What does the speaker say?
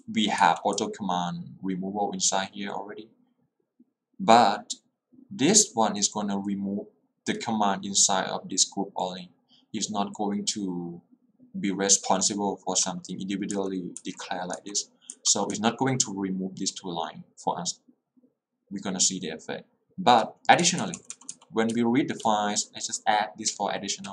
we have auto command removal inside here already, but this one is going to remove the command inside of this group only. It's not going to be responsible for something individually declared like this. So it's not going to remove these two lines for us. We're going to see the effect. But additionally, when we read the files, let's just add this for additional.